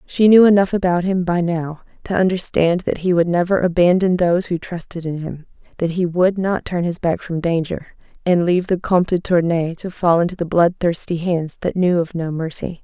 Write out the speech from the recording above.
She knew enough about him by now to understand that he would never abandon those who trusted in him, that he would not turn his back from danger, and leave the Comte de Tournay to fall into the bloodthirsty hands that knew of no mercy.